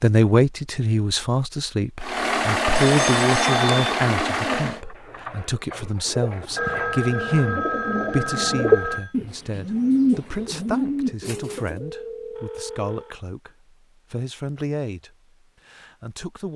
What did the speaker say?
Then they waited till he was fast asleep and poured the water of life out of the cup and took it for themselves, giving him bitter seawater instead. The prince thanked his little friend with the scarlet cloak for his friendly aid, and took the